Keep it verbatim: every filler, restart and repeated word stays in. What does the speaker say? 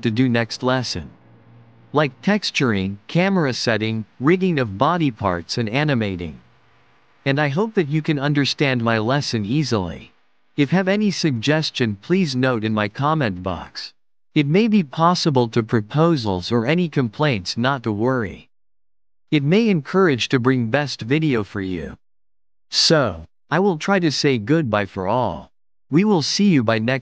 to do next lesson. Like texturing, camera setting, rigging of body parts and animating. And I hope that you can understand my lesson easily. If have any suggestion, please note in my comment box. It may be possible to proposals or any complaints, not to worry. It may encourage to bring best video for you. So, I will try to say goodbye for all. We will see you by next